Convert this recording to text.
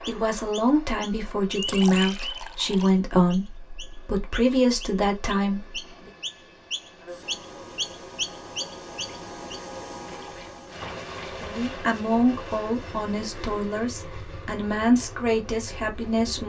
"It was a long time before you came out," she went on, "but previous to that time among all honest toilers, and man's greatest happiness